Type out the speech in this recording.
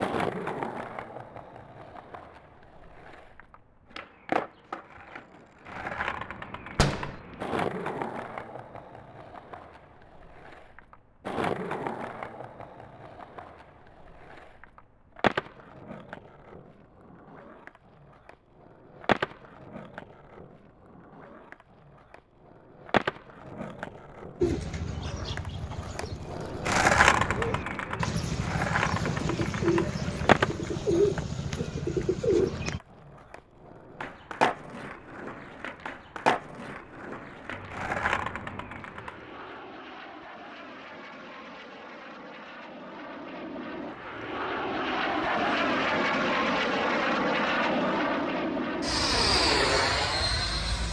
(no speech)